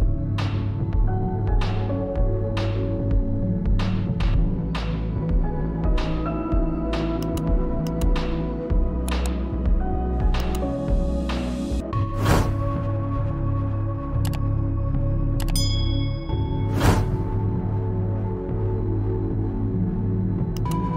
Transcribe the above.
(no speech)